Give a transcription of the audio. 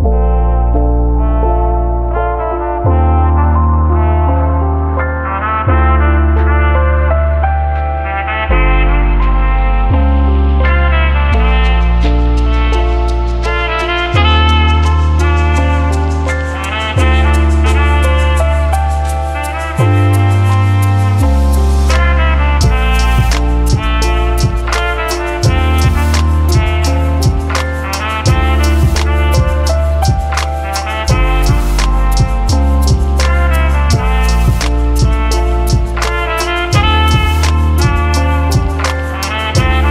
(no speech)